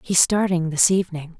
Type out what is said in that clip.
He's starting this evening.